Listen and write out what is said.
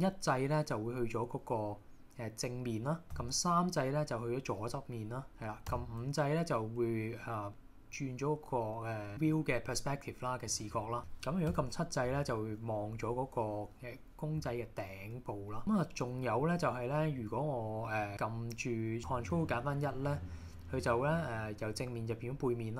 1制咧就會去咗嗰個正面啦，咁3制咧就去咗左側面啦，係啦，咁5制咧就會轉咗個view 嘅 perspective 啦嘅視覺啦，咁如果撳7制咧就會望咗嗰個公仔嘅頂部啦。咁啊仲有咧就係咧，如果我撳住 Control 揀翻1咧，佢就咧由正面就變咗背面啦。